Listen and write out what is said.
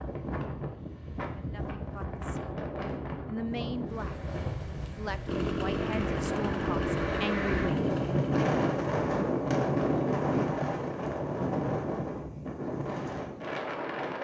and nothing but the sea. And the main black, flecked with white heads of storm tops and angry wind.